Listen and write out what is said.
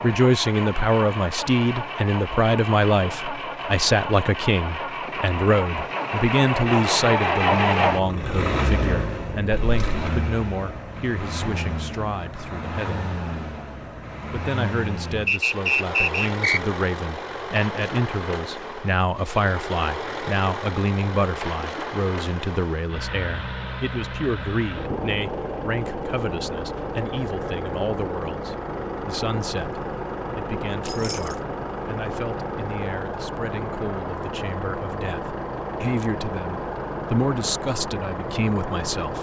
Rejoicing in the power of my steed and in the pride of my life, I sat like a king and rode. I began to lose sight of the lean, long-coated figure, and at length could no more hear his swishing stride through the heather. But then I heard instead the slow flapping wings of the raven, and at intervals, now a firefly, now a gleaming butterfly, rose into the rayless air. It was pure greed, nay, rank covetousness, an evil thing in all the worlds. The sun set. It began to grow dark, and I felt in the air the spreading cold of the chamber of death. Behavior to them, the more disgusted I became with myself,